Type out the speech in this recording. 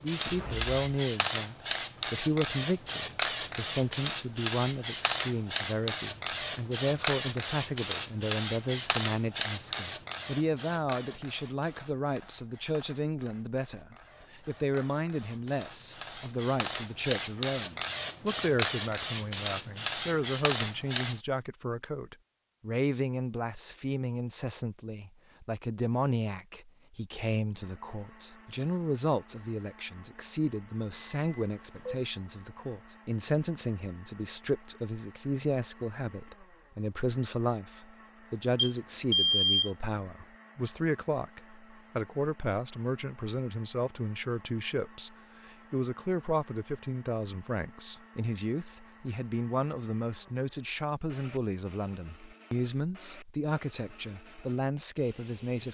These people well knew that, if he were convicted, his sentence would be one of extreme severity, and were therefore indefatigable in their endeavours to manage and escape. But he avowed that he should like the rights of the Church of England the better, if they reminded him less of the rights of the Church of Rome. "Look there," said Maximilian, laughing. "There is her husband changing his jacket for a coat." Raving and blaspheming incessantly, like a demoniac, he came to the court. The general result of the elections exceeded the most sanguine expectations of the court. In sentencing him to be stripped of his ecclesiastical habit and imprisoned for life, the judges exceeded their legal power. It was 3 o'clock. At 1:15, a merchant presented himself to insure 2 ships. It was a clear profit of 15,000 francs. In his youth, he had been one of the most noted sharpers and bullies of London. Amusements, the architecture, the landscape of his native